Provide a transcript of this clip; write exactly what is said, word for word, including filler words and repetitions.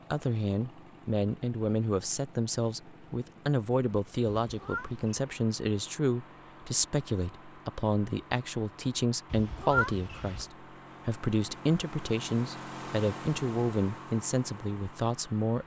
other hand, men and women who have set themselves with unavoidable theological preconceptions, it is true, to speculate upon the actual teachings and quality of Christ, have produced interpretations that have interwoven insensibly with thoughts more